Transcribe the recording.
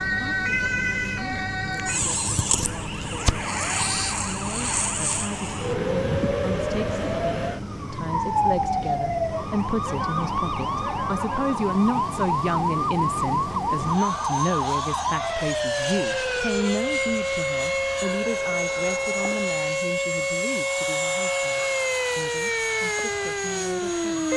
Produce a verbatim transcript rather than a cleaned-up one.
its legs together and puts it in his pocket. I suppose you are not so young and innocent as not to know where this fact places you. Paying no heed to her, Alita's eyes rested on the man whom she had believed to be her husband. Mother and sister from another home.